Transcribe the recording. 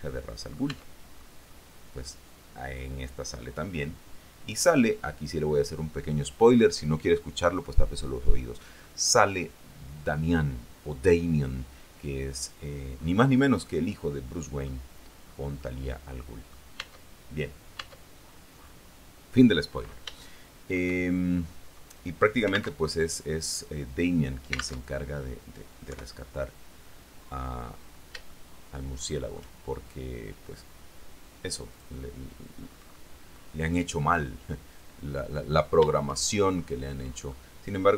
de Ra's al Ghul. Pues en esta sale también. Y sale, aquí sí le voy a hacer un pequeño spoiler, si no quiere escucharlo, pues tápese los oídos. Sale Damian o Damian, que es ni más ni menos que el hijo de Bruce Wayne con Talia al Ghul. Bien. Fin del spoiler. Y prácticamente pues es Damian quien se encarga de rescatar al murciélago, porque pues eso, le han hecho mal la programación que le han hecho. Sin embargo,